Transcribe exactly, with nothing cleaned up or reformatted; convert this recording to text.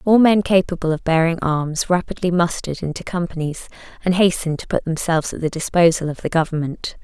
All men capable of bearing arms rapidly mustered into companies and hastened to put themselves at the disposal of the government.